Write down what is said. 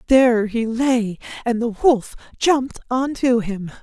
There he lay, and the wolf jumped onto him.